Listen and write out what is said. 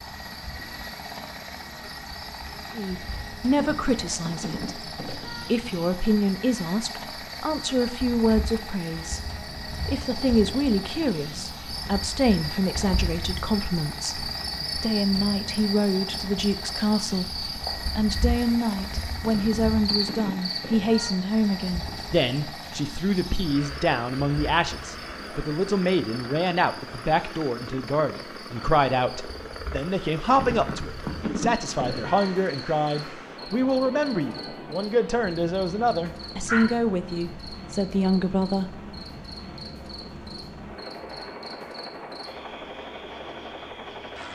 Never criticize it. If your opinion is asked, answer a few words of praise. If the thing is really curious, abstain from exaggerated compliments. Day and night he rode to the Duke's castle, and day and night, when his errand was done, he hastened home again. Then she threw the peas down among the ashes, but the little maiden ran out at the back door into the garden and cried out. Then they came hopping up to her, satisfied their hunger, and cried, "We will remember you. One good turn deserves another." "Blessing go with you," said the younger brother.